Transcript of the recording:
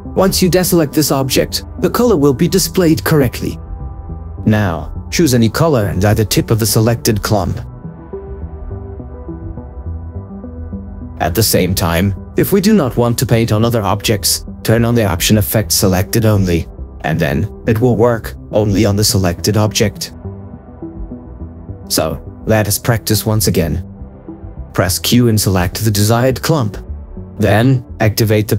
Once you deselect this object, the color will be displayed correctly. Now, choose any color and add the tip of the selected clump. At the same time, if we do not want to paint on other objects, turn on the option Effect Selected Only, and then it will work only on the selected object. So, let us practice once again. Press Q and select the desired clump. Then, activate the